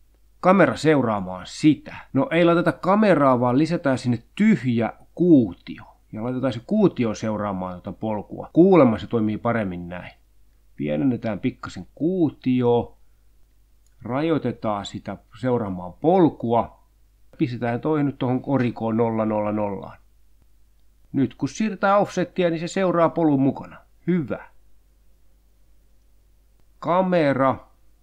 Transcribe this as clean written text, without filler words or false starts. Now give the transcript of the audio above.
kamera seuraamaan sitä. No ei laiteta kameraa, vaan lisätään sinne tyhjä kuutio. Ja laitetaan se kuutio seuraamaan tuota polkua. Kuulemma se toimii paremmin näin. Pienennetään pikkasen kuutio. Rajoitetaan sitä seuraamaan polkua. Pistetään toi nyt tuohon orikoon 000. Nyt kun siirtää offsettia, niin se seuraa polun mukana. Hyvä. Kamera.